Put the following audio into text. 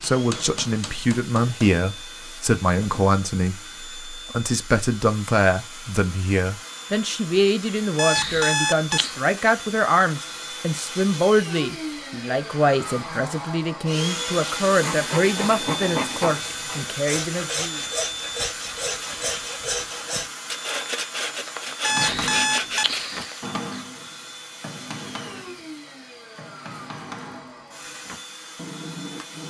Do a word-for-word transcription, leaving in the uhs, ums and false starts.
"So would such an impudent man here," said my Uncle Antony, "and 'tis better done there than here." Then she waded in the water and began to strike out with her arms and swim boldly. Likewise, and presently they came to a current that hurried them up within its course and carried them away.